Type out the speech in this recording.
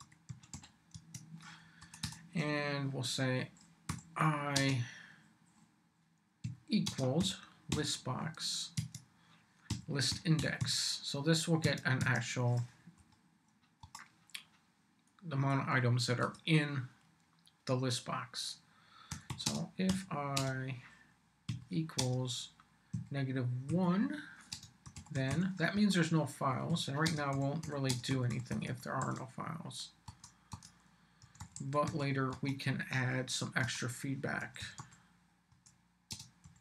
And we'll say I equals list box list index. So this will get an actual the amount of items that are in the list box. So if I equals -1, then that means there's no files, and right now won't really do anything if there are no files. But later we can add some extra feedback.